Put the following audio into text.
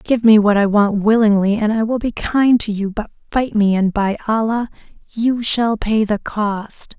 Give me what I want willingly, and I will be kind to you, but fight me, and by Allah, you shall pay the cost."